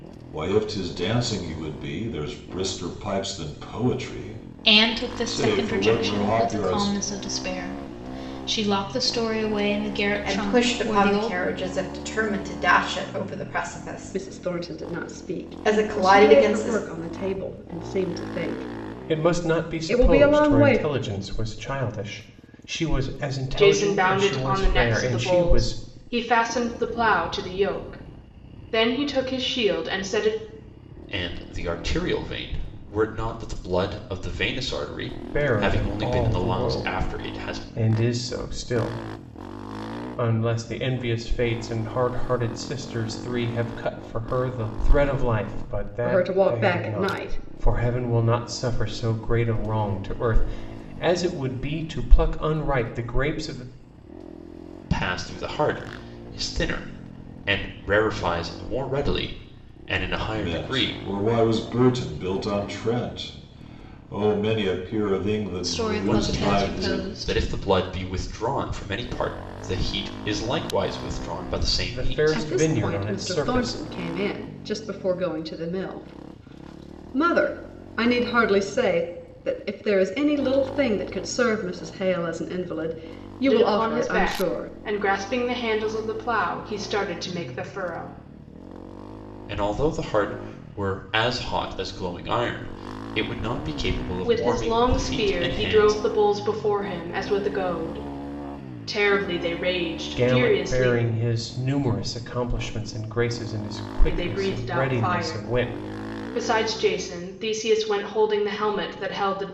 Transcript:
Why, if 'tis dancing you would be, there's brisker pipes than poetry. Anne took this second rejection with the calmness of despair. She locked the story away in the garret trunk and pushed upon the carriage as if determined to dash it over the precipice. Mrs. Thornton did not speak. As it collided against the work on the table and seemed to think. It must not be supposed her intelligence was childish. She was as intelligent as she was fair, and she was... He fastened the plough to the yoke. Then he took his shield and set it... And the arterial vein, were it not that the blood of the venous artery, having only been in the lungs after it has... And is so still. Unless the envious fates and hard-hearted sisters three have cut for her the thread of life, but that... For her to walk back at night. For heaven will not suffer so great a wrong to earth, as it would be to pluck unripe the grapes of the... Pass through the heart is thinner, and rarefies more readily, and in a higher degree. Or why was Burton built on Trent? Oh, many a peer of England's that if the blood be withdrawn from any part, the heat is likewise withdrawn by the same heat. At this point, Mr. Thornton came in, just before going to the mill. Mother, I need hardly say that if there is any little thing that could serve Mrs. Hale as an invalid, you will offer it, I'm sure. And grasping the handles of the plough, he started to make the furrow. And although the heart were as hot as glowing iron, it would not be capable of warming. With his long spear, he drove the bulls before him as with a goad. Terribly they raged, furiously. Bearing his numerous accomplishments and graces and his quickness and readiness of wit. Besides Jason, Theseus went holding the helmet that held the